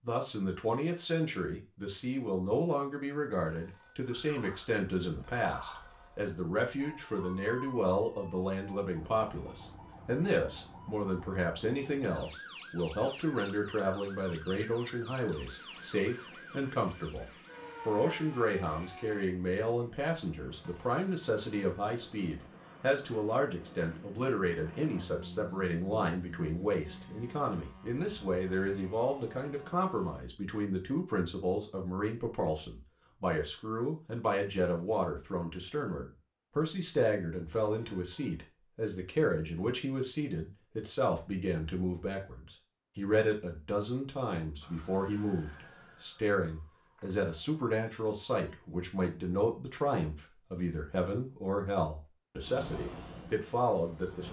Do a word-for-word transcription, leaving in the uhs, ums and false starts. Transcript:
Thus, in the twentieth century, the sea will no longer be regarded, to the same extent as in the past, as the refuge for the ne'er-do-well of the land-living populace. And this, more than perhaps anything else, will help to render traveling by the great ocean highways safe and comfortable. For ocean greyhounds carrying mail and passengers, the prime necessity of high speed has to a large extent obliterated any such separating line between waste and economy. In this way, there has evolved a kind of compromise between the two principles of marine propulsion, by a screw and by a jet of water thrown to sternward. Percy staggered and fell into a seat as the carriage in which he was seated itself began to move backwards. He read it a dozen times before he moved, staring as at a supernatural sight which might denote the triumph of either heaven or hell. Necessity, it followed that the